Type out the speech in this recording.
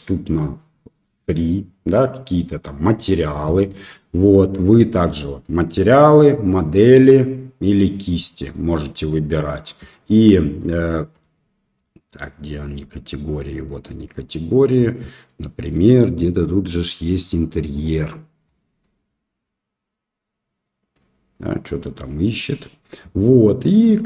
доступно фри, да, какие-то там материалы. Вот, вы также вот материалы, модели или кисти можете выбирать. И так, где они категории? Вот они категории. Например, где-то тут же есть интерьер. Да, что-то там ищет. Вот, и